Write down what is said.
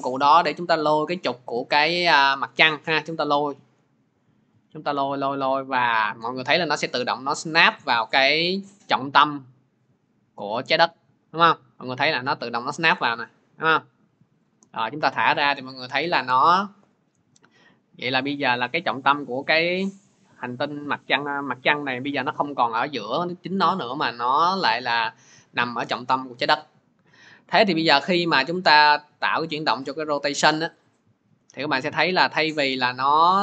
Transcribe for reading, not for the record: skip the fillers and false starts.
cụ đó để chúng ta lôi cái trục của cái mặt trăng ha. Chúng ta lôi và mọi người thấy là nó sẽ tự động nó snap vào cái trọng tâm của trái đất, đúng không? Mọi người thấy là nó tự động nó snap vào nè, đúng không? Rồi chúng ta thả ra thì mọi người thấy là nó, vậy là bây giờ là cái trọng tâm của cái hành tinh mặt trăng này bây giờ nó không còn ở giữa chính nó nữa, mà nó lại là nằm ở trọng tâm của trái đất. Thế thì bây giờ khi mà chúng ta tạo cái chuyển động cho cái rotation á, thì các bạn sẽ thấy là thay vì là nó